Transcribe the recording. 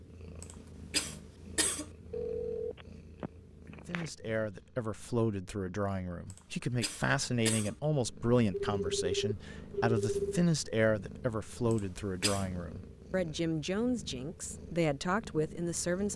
Thinnest air that ever floated through a drawing room. She could make fascinating and almost brilliant conversation out of the thinnest air that ever floated through a drawing room. Read Jim Jones' jinx they had talked with in the servants'